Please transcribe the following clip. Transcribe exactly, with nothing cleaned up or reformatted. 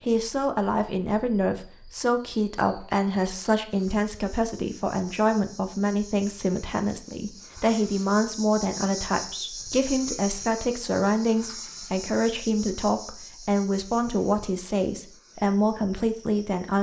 He is so alive in every nerve, so keyed up and has such intense capacity for enjoyment of many things simultaneously, that he demands more than other types. Give him the aesthetic surroundings, encourage him to talk, and respond to what he says, and more completely than other